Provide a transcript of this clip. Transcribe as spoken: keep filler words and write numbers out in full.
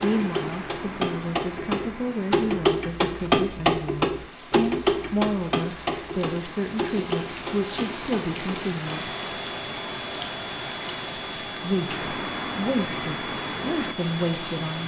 Meanwhile, the boy was as comfortable where he was as he could be anywhere, and, moreover, there were certain treatment which should still be continued. Wasted, wasted, worse than wasted on